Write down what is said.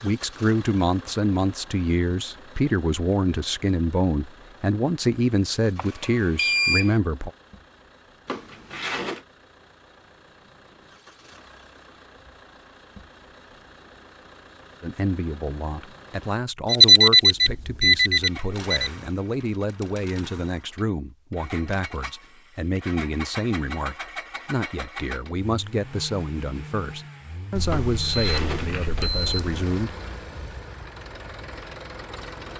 Weeks grew to months and months to years. Peter was worn to skin and bone, and once he even said with tears, "Remember, Paul." An enviable lot. At last all the work was picked to pieces and put away, and the lady led the way into the next room, walking backwards and making the insane remark, "Not yet, dear, we must get the sewing done first." "As I was saying," the other professor resumed,